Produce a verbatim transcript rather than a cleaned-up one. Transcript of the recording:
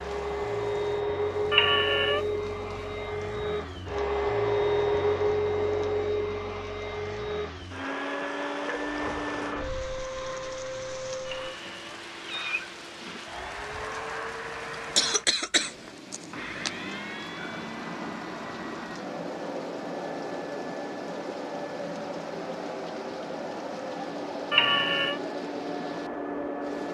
(no speech)